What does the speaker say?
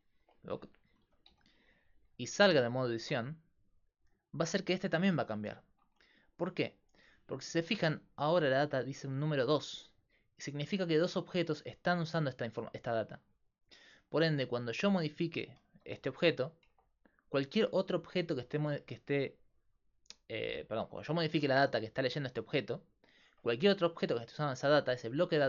y salga de modo edición, va a ser que este también va a cambiar. ¿Por qué? Porque si se fijan, ahora la data dice un número 2. Y significa que dos objetos están usando esta data. Por ende, cuando yo modifique este objeto, cualquier otro objeto cuando yo modifique la data que está leyendo este objeto, cualquier otro objeto que esté usando esa data, ese bloque de